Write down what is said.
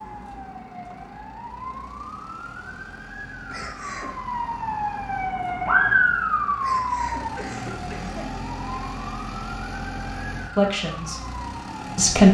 Reflections.